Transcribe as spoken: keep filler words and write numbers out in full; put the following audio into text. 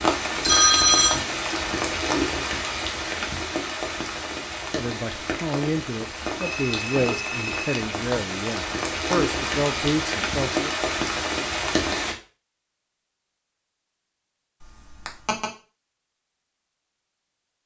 And then by calling into it, hopefully his waist and heading there, yeah. First, the felt boots and felt